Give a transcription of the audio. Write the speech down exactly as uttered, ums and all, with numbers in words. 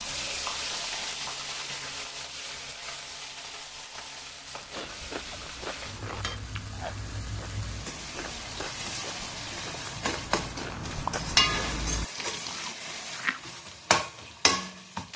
(no speech)